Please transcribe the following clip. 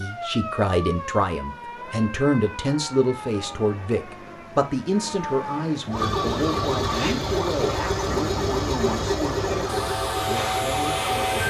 she cried in triumph, and turned a tense little face toward Vic. But the instant her eyes moved, the wolf leaped away after her.